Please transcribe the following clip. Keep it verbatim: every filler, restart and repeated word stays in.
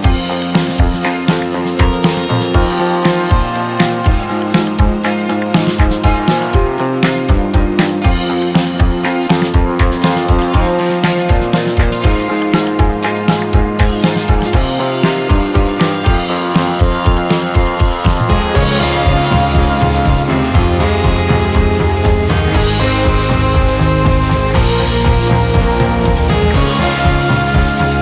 (no speech)